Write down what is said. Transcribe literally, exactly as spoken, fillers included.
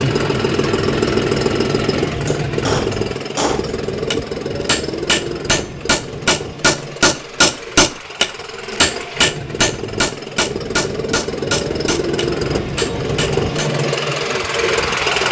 (no speech)